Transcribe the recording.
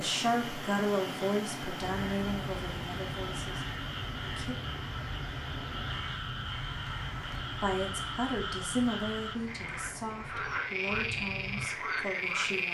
A sharp, guttural voice predominating over the other voices. Kip. By its utter dissimilarity to the soft, low tones for which she